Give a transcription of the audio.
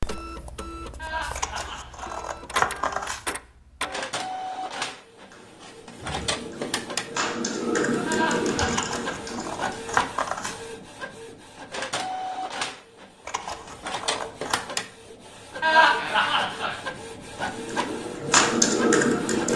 (no speech)